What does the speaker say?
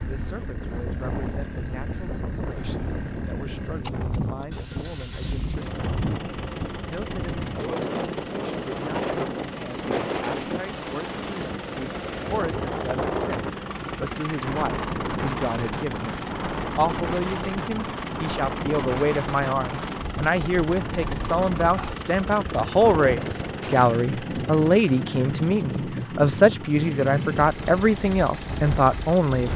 The serpent's words represent the natural inclinations that were struggling in the mind of the woman against her sin. Note that in the story, temptation did not come to him in his appetite or as human instinct or as his 11th sense, but through his wife, whom God had given him. Awful though you think him, he shall feel the weight of my arm, and I herewith take a solemn vow to stamp out the whole race. Gallery. A lady came to meet me, of such beauty that I forgot everything else and thought only of